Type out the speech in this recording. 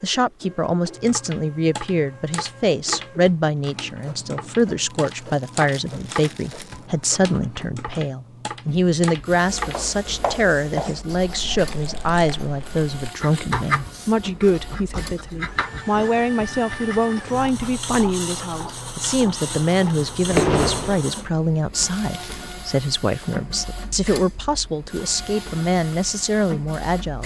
The shopkeeper almost instantly reappeared, but his face, red by nature and still further scorched by the fires of his bakery, had suddenly turned pale, and he was in the grasp of such terror that his legs shook and his eyes were like those of a drunken man. "Much good," he said bitterly. "My wearing myself to the bone trying to be funny in this house." "It seems that the man who has given up his fright is prowling outside," said his wife nervously, as if it were possible to escape a man necessarily more agile